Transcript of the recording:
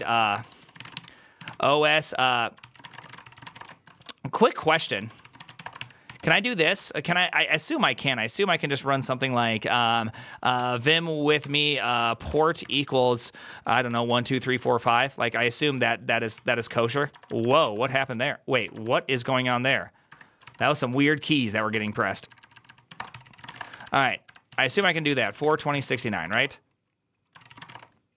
OS. Quick question. Can I do this? Can I assume I can. I assume I can just run something like vim with me port equals, I don't know, 1, 2, 3, 4, 5. Like, I assume that is kosher. Whoa, what happened there? Wait, what is going on there? That was some weird keys that were getting pressed. All right, I assume I can do that. 42069, right?